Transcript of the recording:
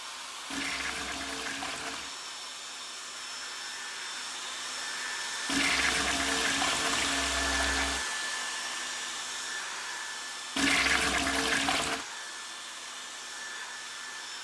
(no speech)